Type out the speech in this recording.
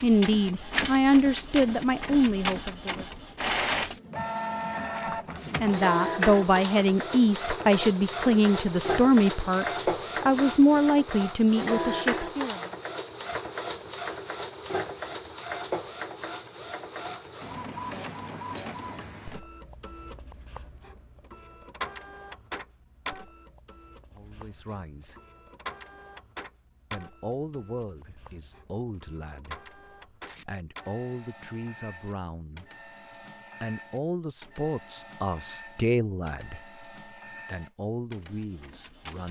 Indeed, I understood that my only hope of deliverance, and that, though by heading east I should be clinging to the stormy parts, I was more likely to meet with a ship hereabouts. Always rise when all the world is old, lad, and all the trees are brown, and all the sports are stale, lad, and all the wheels run